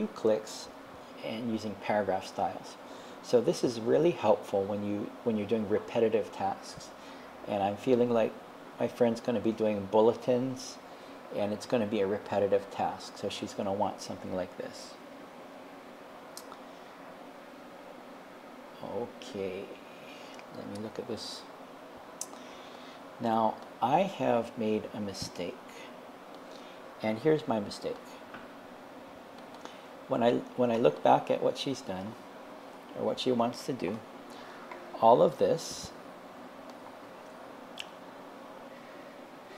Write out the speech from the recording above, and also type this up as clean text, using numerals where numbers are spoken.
clicks and using paragraph styles. So this is really helpful when you're doing repetitive tasks. And I'm feeling like my friend's going to be doing bulletins, and it's going to be a repetitive task. So she's going to want something like this. Okay, let me look at this. Now, I have made a mistake. And here's my mistake. When I look back at what she's done, or what she wants to do, all of this